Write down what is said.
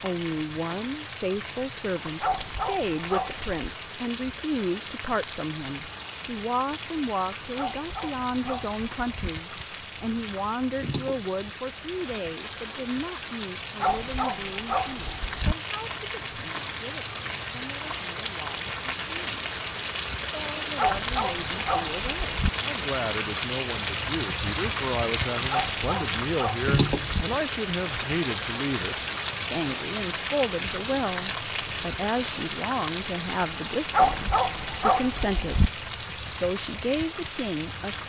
Only one faithful servant stayed with the prince and refused to part from him. He walked and walked till he got beyond his own country, and he wandered through a wood for 3 days, but did not meet a living being in it. But how could the prince get at it when there was no water to drink? So the lovely maiden flew away. "I'm glad it is no one but you, Peter, for I was having a splendid meal here, and I should have hated to leave it." Angry, and scolded her well, but as she longed to have the distaff she consented. So she gave the king a